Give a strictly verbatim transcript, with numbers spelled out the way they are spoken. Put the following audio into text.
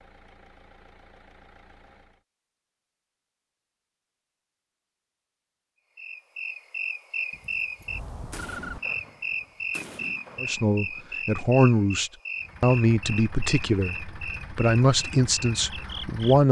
Arsenal at Hornroost, I'll need to be particular, but I must instance one